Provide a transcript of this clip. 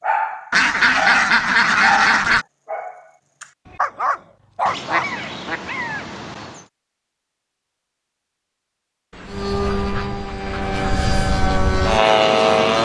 (no speech)